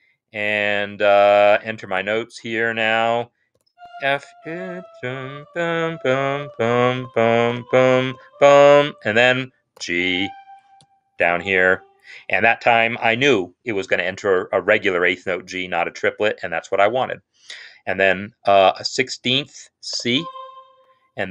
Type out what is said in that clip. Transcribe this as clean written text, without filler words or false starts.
and enter my notes here now. And then G down here. And that time I knew it was going to enter a regular eighth note G, not a triplet, and that's what I wanted. And then a 16th C,